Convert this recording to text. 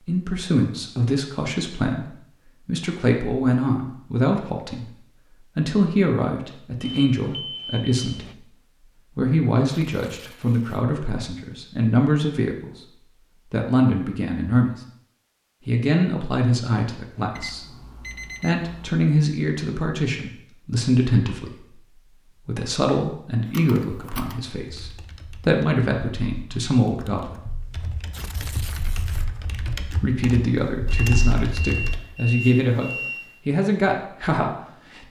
In pursuance of this cautious plan, Mr. Claypole went on without halting until he arrived at the Angel at Islington, where he wisely judged from the crowd of passengers and numbers of vehicles that London began in earnest. He again applied his eye to the glass, and, turning his ear to the partition, listened attentively, with a subtle and eager look upon his face that might have appertained to some old goblin. Repeated the other to his knotted stick as he gave it a hug. "He hasn't got,